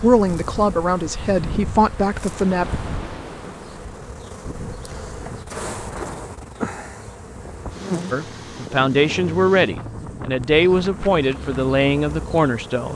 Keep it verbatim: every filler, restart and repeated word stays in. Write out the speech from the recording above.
Whirling the club around his head, he fought back the fanatic. The foundations were ready, and a day was appointed for the laying of the cornerstone.